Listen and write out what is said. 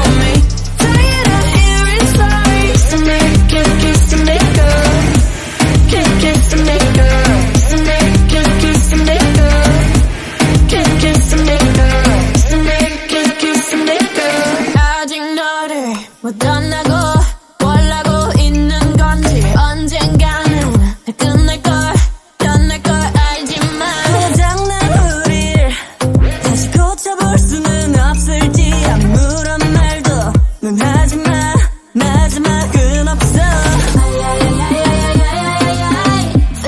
me. Tired of hearing stories to me. Kiss to me, girl. Kiss to me, girl. Kiss to me, girl. Kiss to me, girl. Kiss to me, girl. 아직 너를 못 떠나고 원하고 있는 건지 언젠가는 다 끝날 걸 떠날 걸 알지만 고장난 우릴 다시 고쳐볼 수는 없을지 아무런 말도 넌 하지마 마지막은 없어.